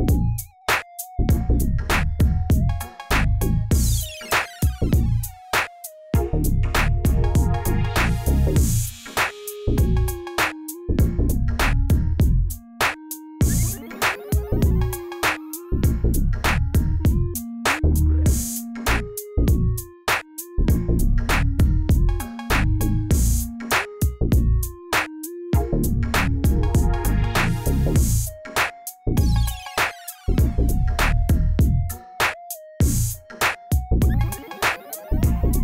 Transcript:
(no speech)